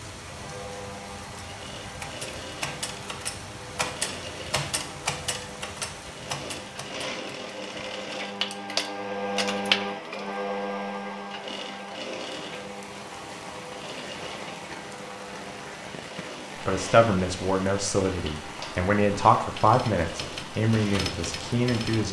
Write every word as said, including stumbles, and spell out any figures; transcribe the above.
But his stubbornness wore no solidity, and when he had talked for five minutes, Amory knew that this keen enthusiasm